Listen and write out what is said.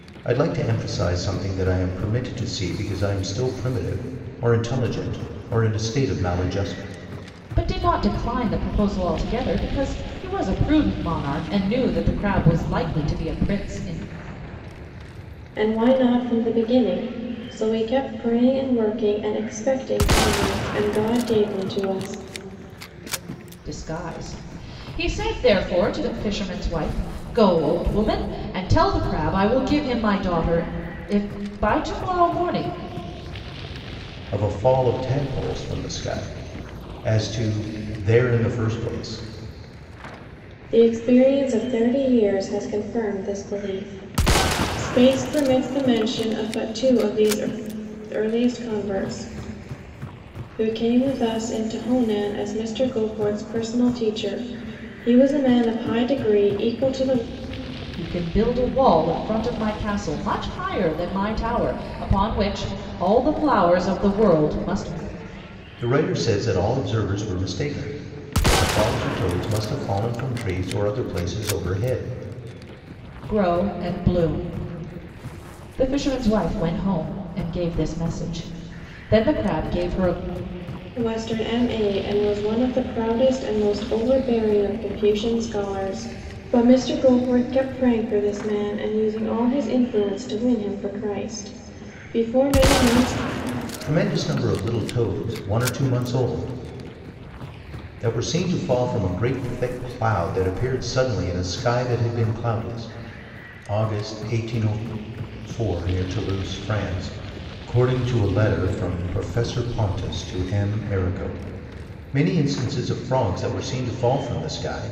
I'd like to emphasize something that I am permitted to see because I am still primitive, or intelligent, or in a state of maladjustment. But did not decline the proposal altogether because he was a prudent monarch and knew that the crab was likely to be a prince in... And why not from the beginning? So we kept praying and working and expecting things, and God gave them to us. Disguise. He said, therefore, to the fisherman's wife, "Go, old woman, and tell the crab I will give him my daughter if by tomorrow morning." Of a fall of tadpoles from the sky. As to there in the first place. The experience of 30 years has confirmed this belief. Space permits the mention of but 2 of these earliest converts, who came with us into Honan as Mr. Goforth's personal teacher. He was a man of high degree, equal to the... You can build a wall in front of my castle much higher than my tower, upon which all the flowers of the world must... The writer says that all observers were mistaken. The frogs or toads must have fallen from trees or other places overhead. Grow and bloom. The fisherman's wife went home and gave this message. Then the crab gave her a Western M.A. and was one of the proudest and most overbearing of Confucian scholars. But Mr. Goforth kept praying for this man and using all his influence to win him for Christ. Before many months... Tremendous number of little toads, 1 or 2 months old, that were seen to fall from a great thick cloud that appeared suddenly in a sky that had been cloudless. August 1804, near Toulouse, France, according to a letter from Professor Pontus to M. Errico. Many instances of frogs that were seen to fall from the sky